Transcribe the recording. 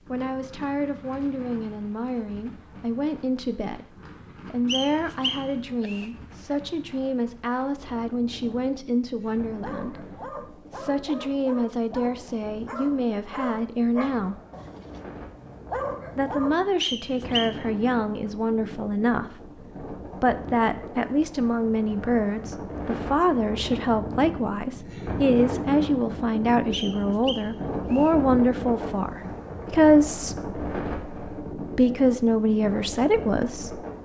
When I was tired of wondering and admiring, I went into bed, and there I had a dream, such a dream as Alice had when she went into Wonderland, such a dream as I dare say you may have had ere now. That the mother should take care of her young is wonderful enough, but that, at least among many birds, the father should help likewise, is, as you will find out as you grow older, more wonderful far. Because nobody ever said it was.